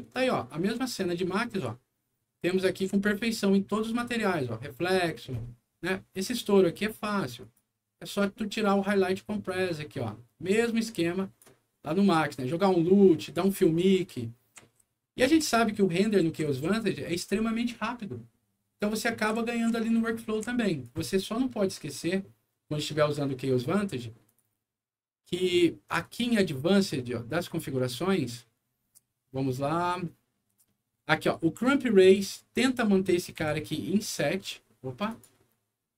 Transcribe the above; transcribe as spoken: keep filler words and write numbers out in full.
Tá aí, ó, a mesma cena de Max, ó. Temos aqui com perfeição em todos os materiais, ó, reflexo, né? Esse estouro aqui é fácil. É só tu tirar o Highlight Compress aqui, ó. Mesmo esquema lá no Max, né? Jogar um loot, dar um filmic. E a gente sabe que o render no Chaos Vantage é extremamente rápido. Então você acaba ganhando ali no workflow também. Você só não pode esquecer, quando estiver usando o Chaos Vantage, que aqui em Advanced, ó, das configurações, vamos lá. Aqui, ó, o Crump Race tenta manter esse cara aqui em sete. Opa.